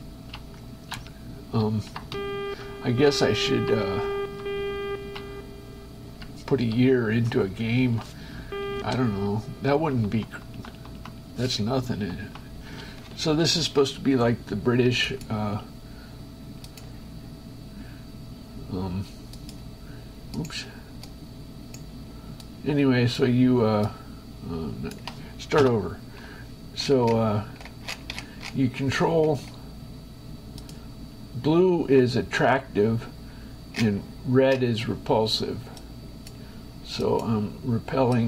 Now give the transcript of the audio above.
I guess I should put a year into a game. I don't know. That wouldn't be... That's nothing in it. So this is supposed to be like the British oops. Anyway, so you start over. So you control... Blue is attractive and red is repulsive. So I'm repelling